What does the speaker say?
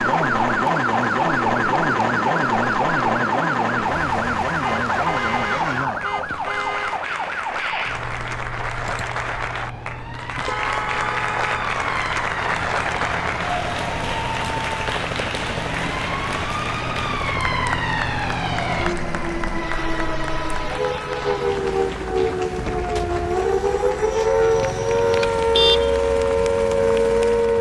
(no speech)